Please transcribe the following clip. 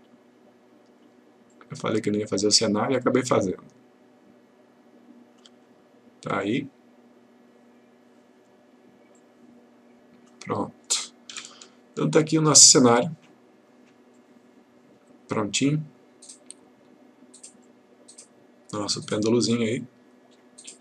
Eu falei que eu não ia fazer o cenário e acabei fazendo. Tá aí. Pronto. Então tá aqui o nosso cenário. Prontinho. Nosso pêndulozinho aí.